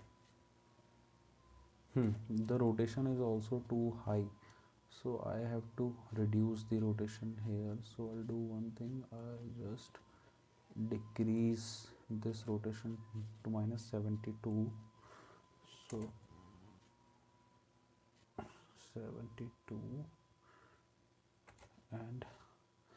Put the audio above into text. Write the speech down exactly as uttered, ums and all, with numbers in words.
Hmm, the rotation is also too high, so I have to reduce the rotation here. So I'll do one thing, I just decrease this rotation to minus seventy-two. So seventy-two, and